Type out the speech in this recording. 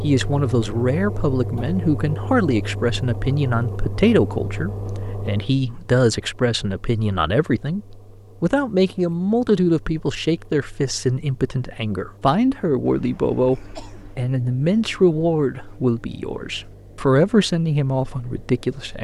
He is one of those rare public men who can hardly express an opinion on potato culture, and he does express an opinion on everything, without making a multitude of people shake their fists in impotent anger. Find her, worthy Bobo, and an immense reward will be yours. Forever sending him off on ridiculous